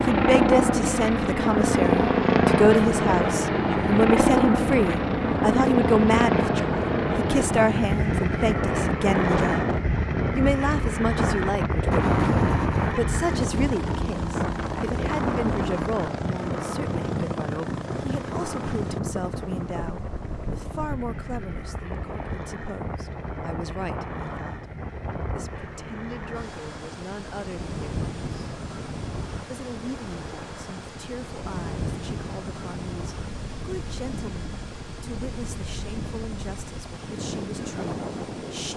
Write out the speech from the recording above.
He begged us to send for the commissary, to go to his house, and when we set him free, I thought he would go mad with joy. He kissed our hands and thanked us again and again. You may laugh as much as you like, but such is really the case. If it hadn't been for Gevrol, man would certainly have been run over. He had also proved himself to be endowed with far more cleverness than the corporal supposed. I was right, I thought. This pretended drunkard was none other than Nicholas. Was it a weaving voice and with tearful eyes that she called upon these good gentlemen to witness the shameful injustice with which she was treated?